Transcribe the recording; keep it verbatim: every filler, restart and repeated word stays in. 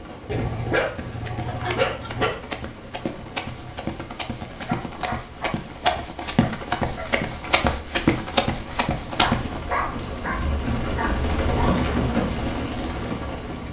(no speech)